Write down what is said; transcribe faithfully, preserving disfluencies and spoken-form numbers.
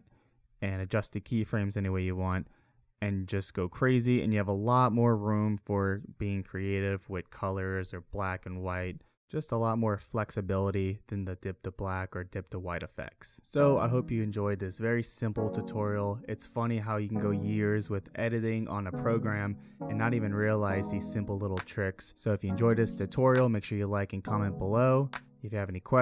and adjust the keyframes any way you want and just go crazy. And you have a lot more room for being creative with colors or black and white. Just a lot more flexibility than the dip to black or dip to white effects. So I hope you enjoyed this very simple tutorial. It's funny how you can go years with editing on a program and not even realize these simple little tricks. So if you enjoyed this tutorial, make sure you like and comment below. If you have any questions,